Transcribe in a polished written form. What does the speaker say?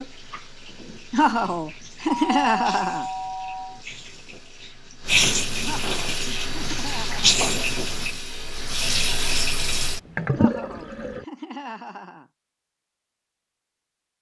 Oh.